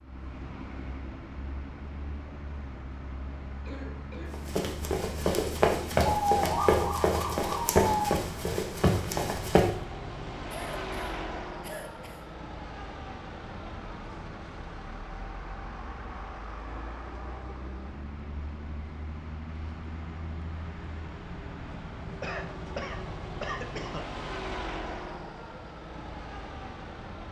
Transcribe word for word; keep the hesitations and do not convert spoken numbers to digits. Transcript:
(no speech)